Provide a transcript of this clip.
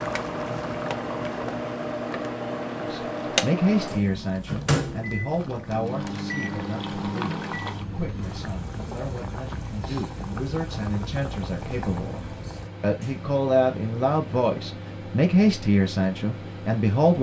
Make haste, dear Sancho, and behold what thou art to see or not to believe. Quick, my son, learn what magic can do, and wizards and enchanters are capable of. He called out in a loud voice, Make haste, dear Sancho, and behold